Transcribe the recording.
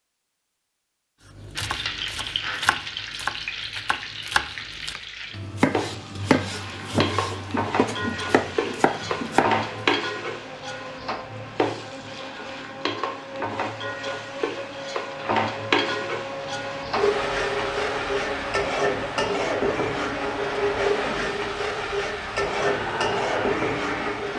(no speech)